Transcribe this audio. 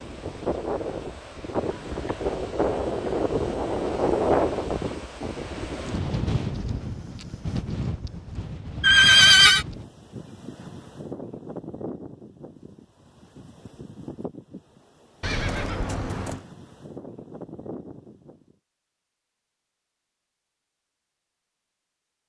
(no speech)